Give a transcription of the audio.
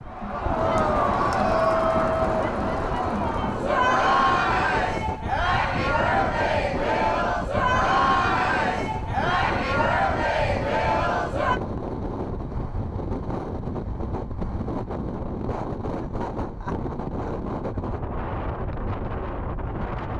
(no speech)